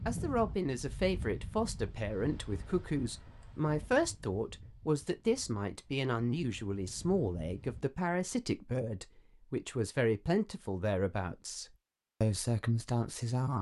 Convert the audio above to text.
As the robin is a favourite foster parent with cuckoos, my first thought was that this might be an unusually small egg of the parasitic bird, which was very plentiful thereabouts. Those circumstances are